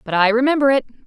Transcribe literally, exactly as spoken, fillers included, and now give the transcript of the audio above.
but i remember it.